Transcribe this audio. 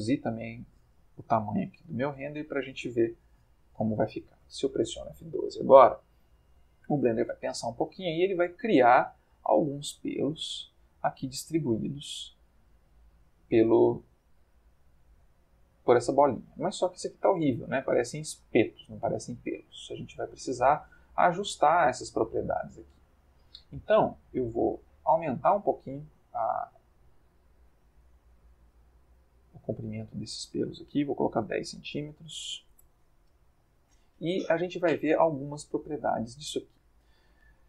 reduzir também o tamanho aqui do meu render para a gente ver como vai ficar. Se eu pressiono F12 agora, o Blender vai pensar um pouquinho e ele vai criar alguns pelos aqui distribuídos por essa bolinha. Mas só que isso aqui está horrível, né? Parecem espetos, não parecem pelos. A gente vai precisar ajustar essas propriedades aqui. Então, eu vou aumentar um pouquinho o comprimento desses pelos aqui, vou colocar 10 centímetros. E a gente vai ver algumas propriedades disso aqui.